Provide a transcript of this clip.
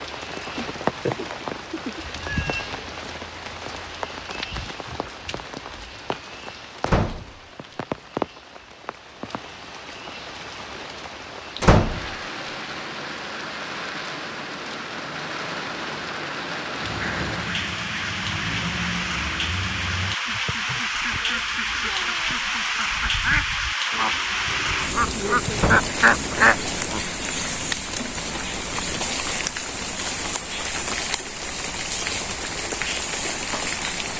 (no speech)